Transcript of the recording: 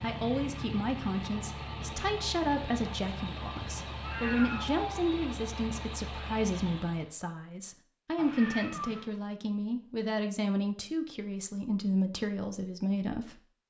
I always keep my conscience as tight shut up as a jack-in-the-box, but when it jumps into existence it surprises me by its size. I am content to take your liking me, without examining too curiously into the materials it is made of.